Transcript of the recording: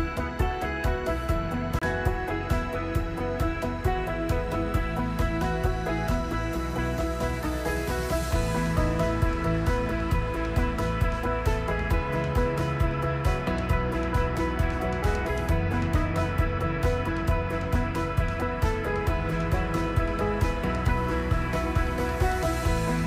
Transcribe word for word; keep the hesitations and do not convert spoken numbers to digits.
(no speech)